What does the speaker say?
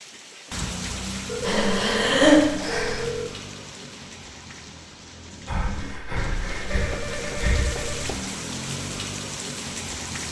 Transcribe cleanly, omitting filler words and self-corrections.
(no speech)